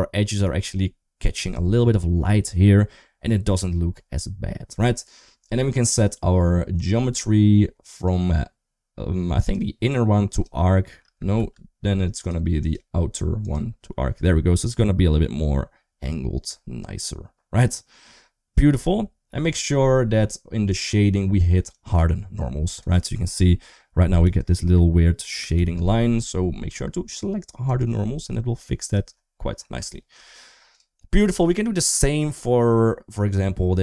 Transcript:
our edges are actually catching a little bit of light here, and it doesn't look as bad, right? And then we can set our geometry from, I think the inner one to arc. No, then it's gonna be the outer one to arc. There we go. So it's gonna be a little bit more angled, nicer, right? Beautiful. And make sure that in the shading we hit harden normals, right? So you can see right now we get this little weird shading line. So make sure to select harden normals and it will fix that quite nicely. Beautiful. We can do the same for example,